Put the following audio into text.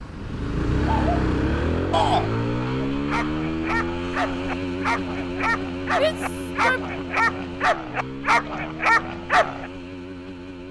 (no speech)